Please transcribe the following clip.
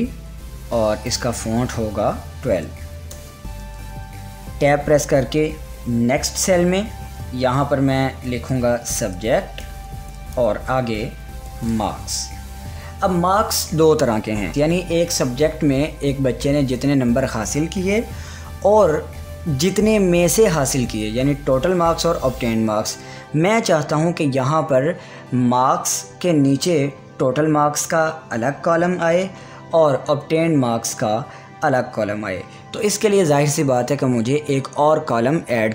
और इसका फ़ॉन्ट होगा 12। टैब प्रेस करके नेक्स्ट सेल में यहाँ पर मैं लिखूँगा सब्जेक्ट और आगे मार्क्स। अब मार्क्स दो तरह के हैं, यानी एक सब्जेक्ट में एक बच्चे ने जितने नंबर हासिल किए और जितने में से हासिल किए, यानी टोटल मार्क्स और ऑब्टेन्ड मार्क्स। मैं चाहता हूं कि यहाँ पर मार्क्स के नीचे टोटल मार्क्स का अलग कॉलम आए और ऑब्टेन्ड मार्क्स का अलग कॉलम आए। तो इसके लिए जाहिर सी बात है कि मुझे एक और कॉलम ऐड